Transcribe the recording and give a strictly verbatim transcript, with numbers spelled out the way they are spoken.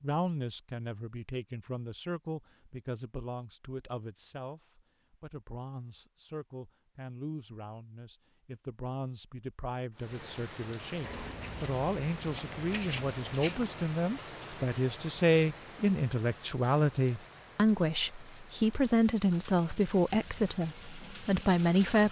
Roundness can never be taken from the circle because it belongs to it of itself, but a bronze circle can lose roundness if the bronze be deprived of its circular shape. But all angels agree in what is noblest in them, that is to say, in intellectuality. Anguish, he presented himself before Exeter, and by many fair